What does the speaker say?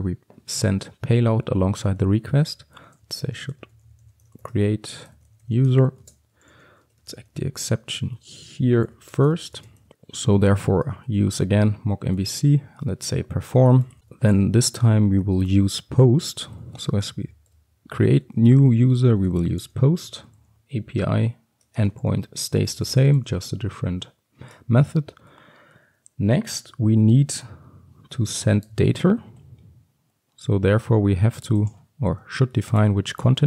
we send payload alongside the request. Let's say should create user. Let's add the exception here first. So therefore use again mock MVC. Let's say perform. Then this time we will use post. So as we create new user, we will use post. API endpoint stays the same, just a different method. Next, we need to send data. So therefore we have to or should define which content